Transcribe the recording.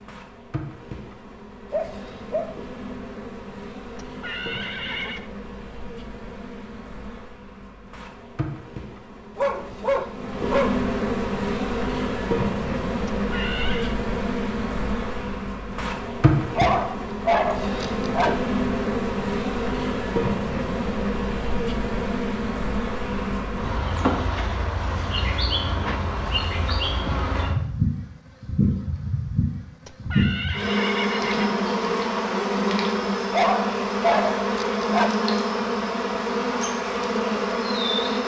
(no speech)